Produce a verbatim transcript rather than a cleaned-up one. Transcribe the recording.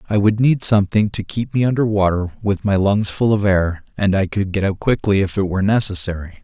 I would need something to keep me underwater with my lungs full of air, and I could get out quickly if it were necessary.